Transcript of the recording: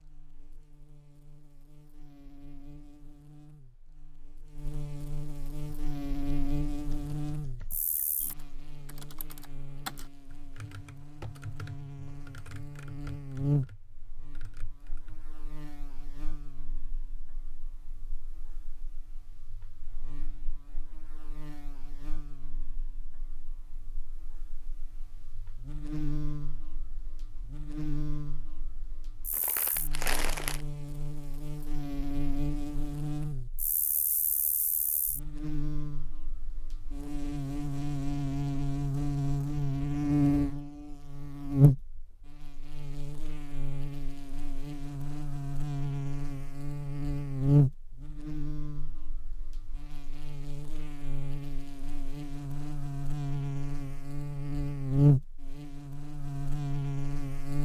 (no speech)